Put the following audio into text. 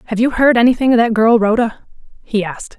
"Have you heard anything of that girl, Rhoda?" he asked.